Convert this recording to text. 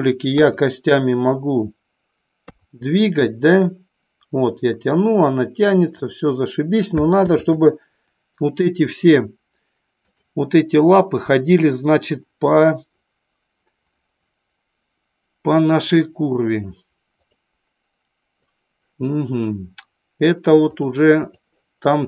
Я костями могу двигать, да? Вот я тяну, она тянется, все зашибись. Но надо, чтобы вот эти все, вот эти лапы ходили, значит, по нашей курве. Угу. Это вот уже там